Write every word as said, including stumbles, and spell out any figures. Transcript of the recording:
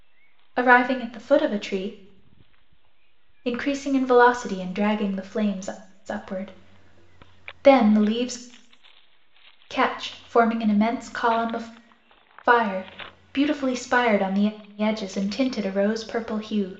Arriving at the foot of a tree, increasing in velocity and dragging the flames upward. Then the leaves catch, forming an immense column of fire, beautifully spired on the edges and tinted a rose-purple hue.